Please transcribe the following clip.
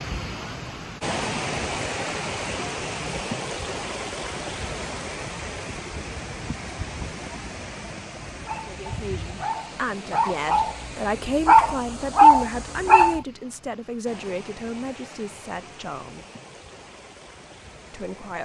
Aunt appeared, that I came to find that Boomer had underrated instead of exaggerated Her Majesty's sad charm. To inquire